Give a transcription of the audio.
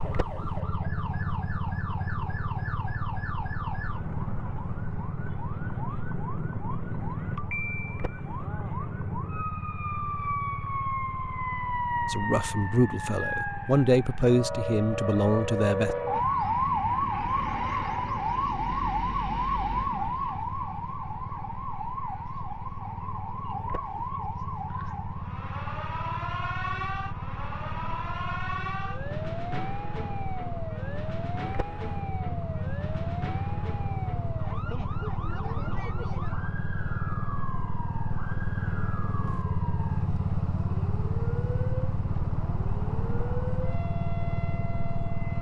A rough and brutal fellow one day proposed to him to belong to their vessel.